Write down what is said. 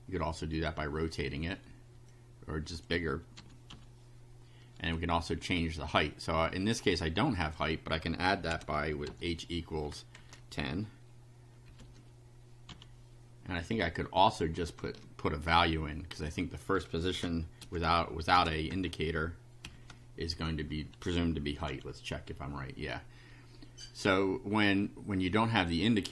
You could also do that by rotating it, or just bigger. And we can also change the height. So in this case I don't have height, but I can add that by with h equals 10. And I think I could also just put a value in, because I think the first position without a indicator is going to be presumed to be height. Let's check if I'm right. Yeah. So when you don't have the indicator,